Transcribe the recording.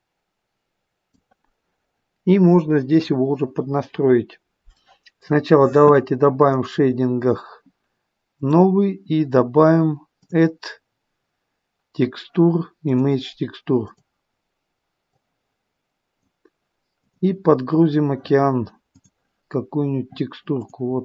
И можно здесь его уже поднастроить. Сначала давайте добавим в шейдингах новый и добавим Add Texture, Image Texture. И подгрузим океан, какую-нибудь текстурку. Вот.